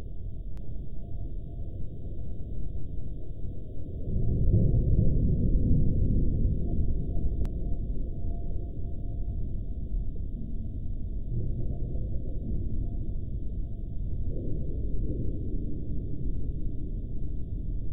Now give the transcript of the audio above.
(no speech)